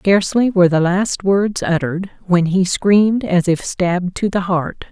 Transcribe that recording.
Scarcely were the last words uttered when he screamed as if stabbed to the heart.